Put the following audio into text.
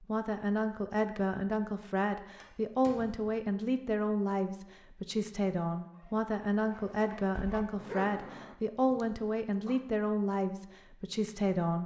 Mother and Uncle Edgar and Uncle Fred, they all went away and lived their own lives, but she stayed on. Mother and Uncle Edgar and Uncle Fred, they all went away and lived their own lives, but she stayed on.